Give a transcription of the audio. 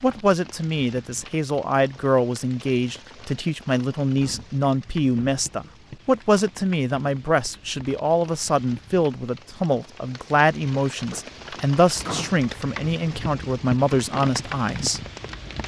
What was it to me that this hazel-eyed girl was engaged to teach my little niece non più mesta? What was it to me that my breast should be all of a sudden filled with a tumult of glad emotions, and thus shrink from any encounter with my mother's honest eyes?